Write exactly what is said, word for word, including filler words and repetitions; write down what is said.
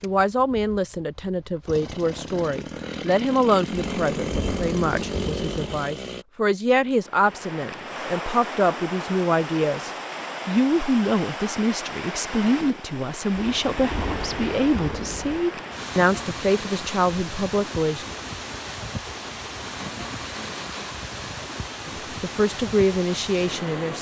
The wise old man listened attentively to her story. "Let him alone for the present, but pray much," was his advice, "for as yet he is obstinate and puffed up with these new ideas." "You who know of this mystery, explain it to us, and we shall perhaps be able to see," announced the faith of his childhood publicly. The first degree of initiation in their